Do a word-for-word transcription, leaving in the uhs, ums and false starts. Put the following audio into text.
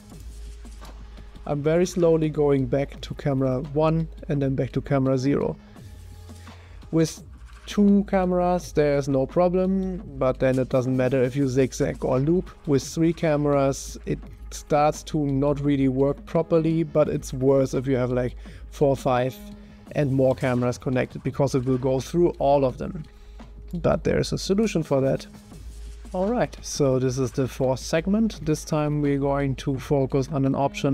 I'm very slowly going back to camera one and then back to camera zero. With two cameras there's no problem, but then it doesn't matter if you zigzag or loop. With three cameras it starts to not really work properly, but it's worse if you have like four or five and more cameras connected, because it will go through all of them. But there's a solution for that. Alright, so this is the fourth segment. This time we're going to focus on an option